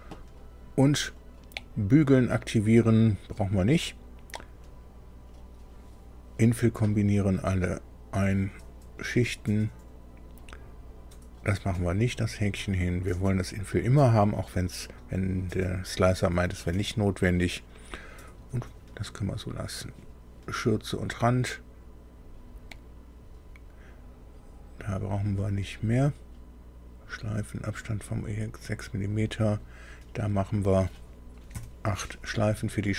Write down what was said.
Und Bügeln aktivieren brauchen wir nicht. Infill kombinieren, alle einschichten. Das machen wir nicht, das Häkchen hin. Wir wollen das Infill immer haben, auch wenn der Slicer meint, es wäre nicht notwendig. Und das können wir so lassen. Schürze und Rand. Da brauchen wir nicht mehr. Schleifen, Abstand vom 6 mm. Da machen wir 8 Schleifen für die